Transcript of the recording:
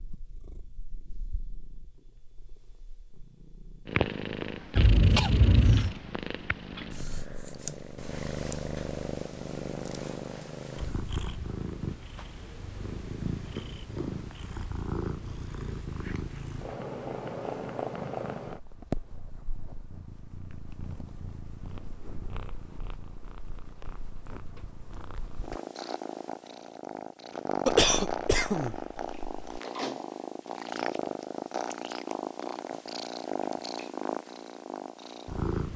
(no speech)